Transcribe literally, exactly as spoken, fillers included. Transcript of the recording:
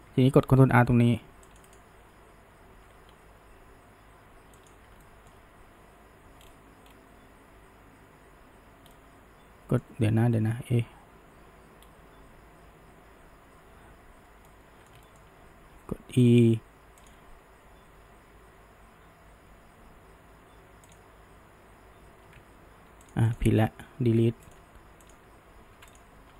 ทีนี้กด Ctrl R ตรงนี้กดเดี๋ยวนะเดี๋ยวนะเออกด Eอ่ะผิดแล้ว delete